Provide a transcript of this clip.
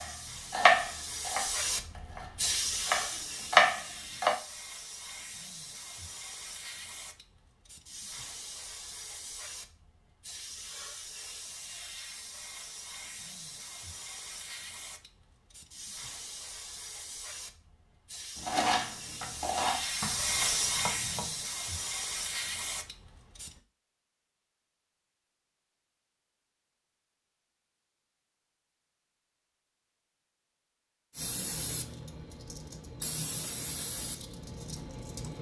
(no speech)